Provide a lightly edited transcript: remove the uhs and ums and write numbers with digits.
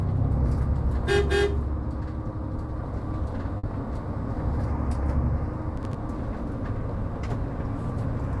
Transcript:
(no speech)